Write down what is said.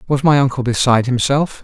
Was my uncle beside himself?